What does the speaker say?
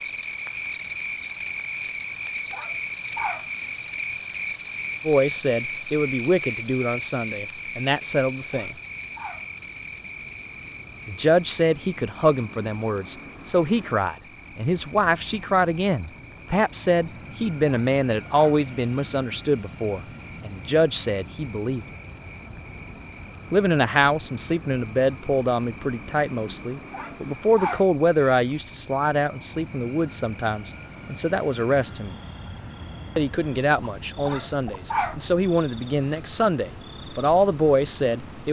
The boys said it would be wicked to do it on Sunday, and that settled the thing. The judge said he could hug him for them words, so he cried, and his wife, she cried again. Pap said he'd been a man that had always been misunderstood before, and the judge said he believed it. Living in a house and sleeping in a bed pulled on me pretty tight mostly, but before the cold weather I used to slide out and sleep in the woods sometimes, and so that was a rest to me. He said he couldn't get out much, only Sundays, and so he wanted to begin next Sunday, but all the boys said it